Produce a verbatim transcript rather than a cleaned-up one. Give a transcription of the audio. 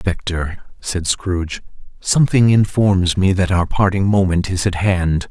"Inspector," said Scrooge, "something informs me that our parting moment is at hand.